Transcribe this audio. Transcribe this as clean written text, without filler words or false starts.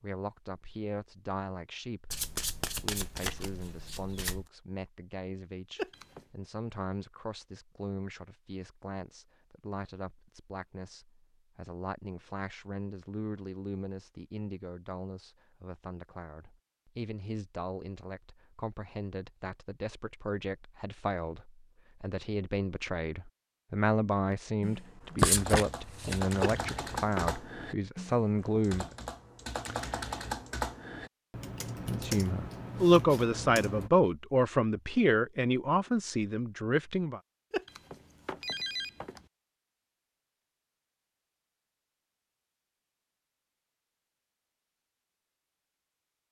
We are locked up here to die like sheep. Gloomy faces and desponding looks met the gaze of each, and sometimes across this gloom shot a fierce glance that lighted up its blackness, as a lightning flash renders luridly luminous the indigo dullness of a thundercloud. Even his dull intellect comprehended that the desperate project had failed, and that he had been betrayed. The Malabar seemed to be enveloped in an electric cloud whose sullen gloom consumed her. Look over the side of a boat or from the pier, and you often see them drifting by.